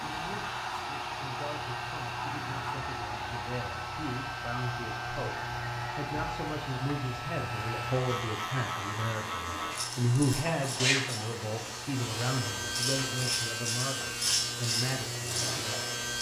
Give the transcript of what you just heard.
had not so much as moved his head from the whole of the attack on the Americans, and who had gained from the revolt even around him the resonance of a marvel and majesty.